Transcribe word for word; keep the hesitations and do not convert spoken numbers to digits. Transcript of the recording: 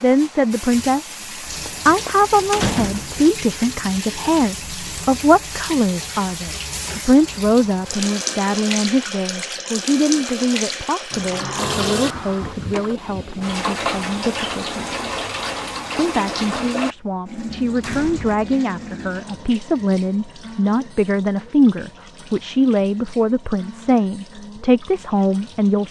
Then said the princess, I have on my head two different kinds of hair. Of what colors are they? The prince rose up and went sadly on his way, for he didn't believe it possible that the little toad could really help him in his present difficulty. Going back into her swamp, she returned dragging after her a piece of linen not bigger than a finger, which she laid before the prince, saying, Take this home, and you'll